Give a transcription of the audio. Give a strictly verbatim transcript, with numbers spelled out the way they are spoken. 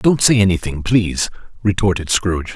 "Don't say anything, please," retorted Scrooge.